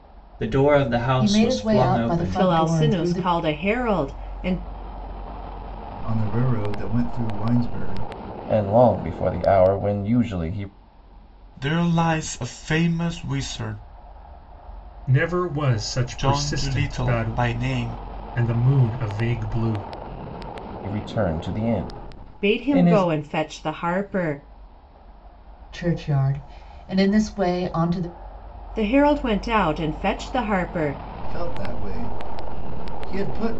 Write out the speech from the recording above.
The door of the house was flung open. Phil Alcino's called a herald, and on the railroad that went through Winesburg. And long before the hour when usually he... There lies a famous wizard. Never was such John persistent Dolittle battle by name, and the moon a vague blue. He returned to the inn. Bade him go and fetch the harper. Churchyard, and in this way on to the... The herald went out and fetched the harper. Felt that way. He had put